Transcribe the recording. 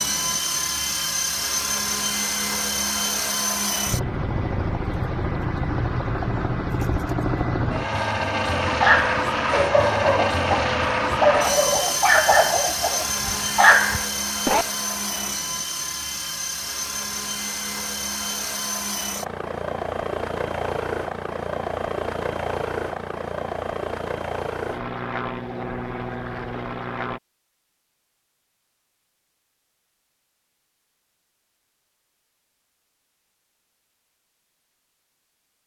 (no speech)